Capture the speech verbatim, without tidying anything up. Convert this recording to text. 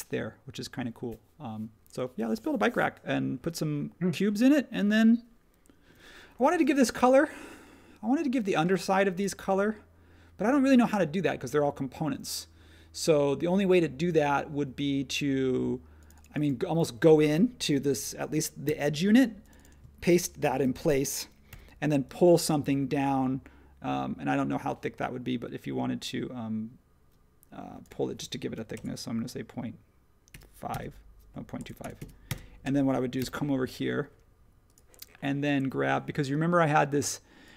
there, which is kind of cool. Um, so yeah, let's build a bike rack and put some mm. cubes in it. And then I wanted to give this color. I wanted to give the underside of these color, but I don't really know how to do that because they're all components. So the only way to do that would be to, I mean, almost go in to this, at least the edge unit, paste that in place, and then pull something down. Um, and I don't know how thick that would be, but if you wanted to um, uh, pull it just to give it a thickness, so I'm going to say zero point five, no, zero point two five. And then what I would do is come over here and then grab, because you remember I had this,